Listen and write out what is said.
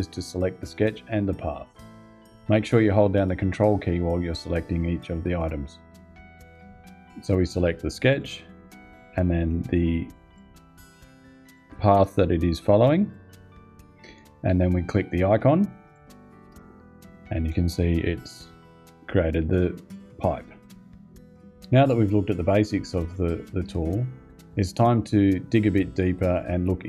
is to select the sketch and the path. Make sure you hold down the Control key while you're selecting each of the items. So we select the sketch and then the path that it is following, and then we click the icon and you can see it's created the pipe. Now that we've looked at the basics of the tool, it's time to dig a bit deeper and look